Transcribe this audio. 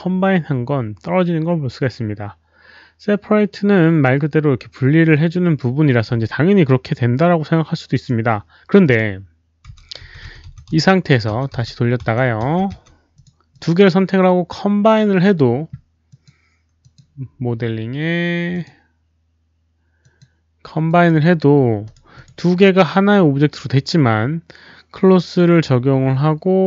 컴바인 한 건 떨어지는 걸 볼 수가 있습니다. separate는 말 그대로 이렇게 분리를 해주는 부분이라서 이제 당연히 그렇게 된다라고 생각할 수도 있습니다. 그런데 이 상태에서 다시 돌렸다가요, 두 개를 선택을 하고 컴바인을 해도 모델링에 컴바인을 해도 두 개가 하나의 오브젝트로 됐지만 클로스를 적용을 하고